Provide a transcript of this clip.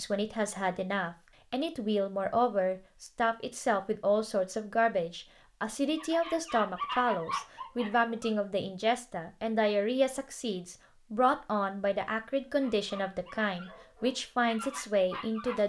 when it has had enough, and it will, moreover, stuff itself with all sorts of garbage. Acidity of the stomach follows, with vomiting of the ingesta, and diarrhea succeeds, brought on by the acrid condition of the chyme, which finds its way into the